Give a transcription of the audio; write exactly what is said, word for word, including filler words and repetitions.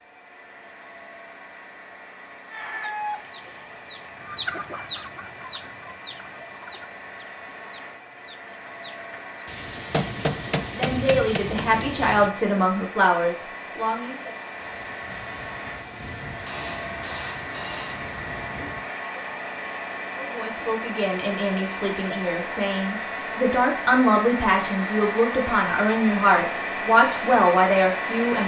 Then daily did the happy child sit among her flowers, longing for voice spoke again in Annie's sleeping ear, saying, "The dark, unlovely passions you have looked upon are in your heart. Watch well why they are few and